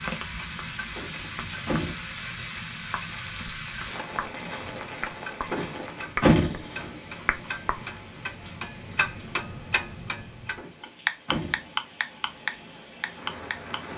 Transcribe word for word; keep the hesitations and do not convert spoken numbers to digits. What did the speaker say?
(no speech)